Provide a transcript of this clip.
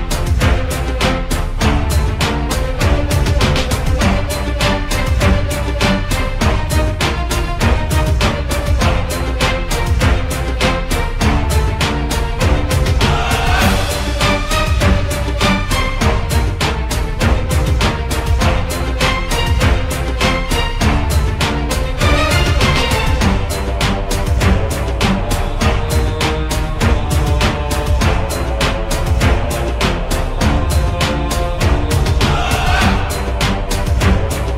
(no speech)